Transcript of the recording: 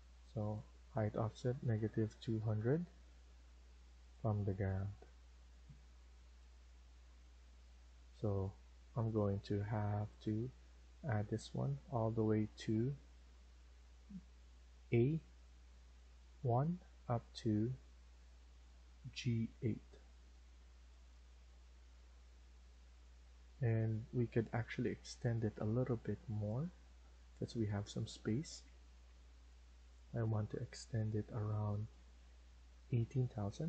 So height offset -200 from the ground. So I'm going to have to add this one all the way to A1 up to G8. And we could actually extend it a little bit more because we have some space. I want to extend it around 18,000.